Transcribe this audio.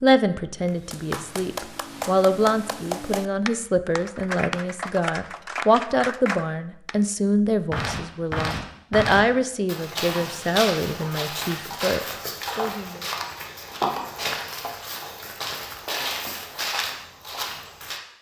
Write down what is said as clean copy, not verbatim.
Levin pretended to be asleep, while Oblonsky, putting on his slippers and lighting a cigar, walked out of the barn, and soon their voices were lost. "That I receive a bigger salary than my chief clerk."